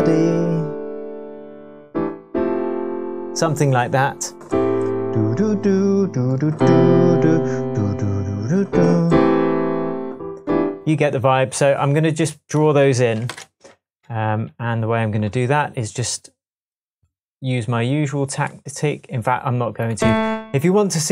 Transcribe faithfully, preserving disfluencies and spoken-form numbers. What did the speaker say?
D. Something like that. Do do do do do do do do do do do. You get the vibe. So I'm going to just draw those in, um, and the way I'm going to do that is just use my usual tactic. In fact, I'm not going to. If you want to see